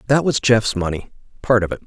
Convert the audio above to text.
That was Jeff's money, part of it.